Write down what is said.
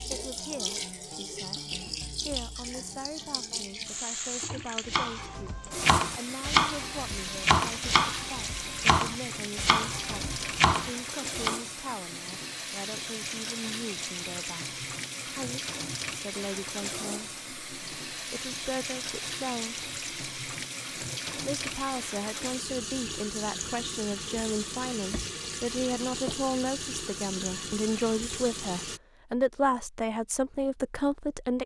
"It was here," she said, "here on this very balcony that I first rebelled against you, and now you have brought me here that I should suspect and would live on the same spot, being crushed in this tower now, where I don't think even you can go back." "Hank," said Lady Glencairn, "it is Bertha Fitzgerald." Mr. Palliser had gone so deep into that question of German finance that he had not at all noticed the gambler and enjoyed it with her, and at last they had something of the comfort and